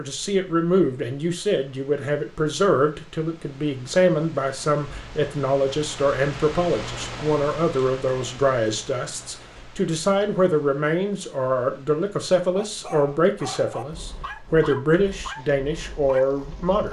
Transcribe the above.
to see it removed, and you said you would have it preserved till it could be examined by some ethnologist or anthropologist, one or other of those dryasdusts, to decide whether remains are Dolichocephalus or Brachycephalus, whether British, Danish, or modern.